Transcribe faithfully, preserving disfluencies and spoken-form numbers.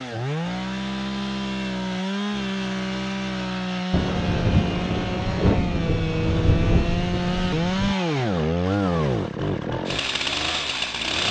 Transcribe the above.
(no speech)